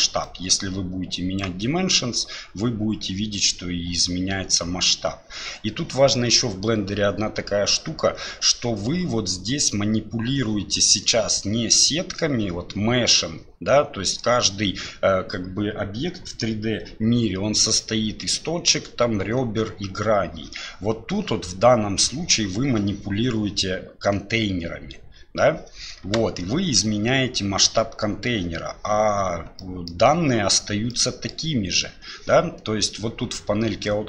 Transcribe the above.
масштаб. Если вы будете менять Dimensions, вы будете видеть, что и изменяется масштаб. И тут важно еще в блендере одна такая штука, что вы вот здесь манипулируете сейчас не сетками, вот мешем, да, то есть каждый как бы объект в 3D мире, он состоит из точек, там ребер и граней. Вот тут вот в данном случае вы манипулируете контейнерами. Да? Вот, и вы изменяете масштаб контейнера, а данные остаются такими же. Да? То есть вот тут в панельке